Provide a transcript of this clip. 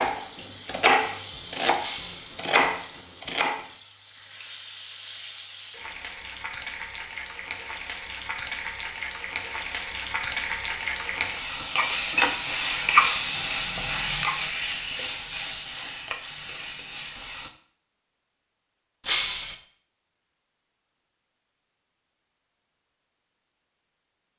(no speech)